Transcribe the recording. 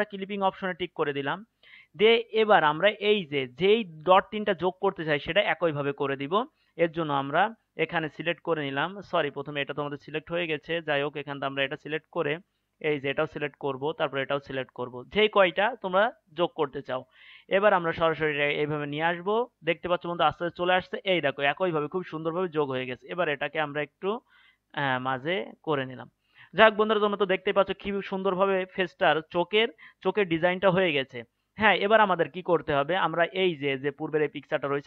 Clipping অপশনে tick করে দিলাম। দিয়ে এবার আমরা এই যেই ডট 3টা যোগ করতে চাই সেটা একইভাবে করে দিব। এর জন্য আমরা এখানে সিলেক্ট করে নিলাম, সরি প্রথমে এটা তো আমাদের সিলেক্ট হয়ে গেছে, যাই হোক এখান থেকে আমরা এটা সিলেক্ট করে এই যে এটাও সিলেক্ট করব, তারপর এটাও সিলেক্ট করব, যেই কয়টা তোমরা যোগ করতে চাও। এবার আমরা সরাসরি এইভাবে নিয়ে আসব। দেখতে পাচ্ছ বন্ধু আস্তে আস্তে চলে আসছে, এই দেখো একইভাবে খুব সুন্দরভাবে যোগ হয়ে গেছে। এবার এটাকে আমরা একটু মাঝে করে নিলাম। যাক বন্ধুরা তোমরা তো দেখতে পাচ্ছ কি সুন্দরভাবে ফেসটার চোখের ডিজাইনটা হয়ে গেছে। হ্যাঁ, এবার আমাদের কি করতে হবে, আমরা এই যে পূর্বের এই পিকচারটা রয়েছে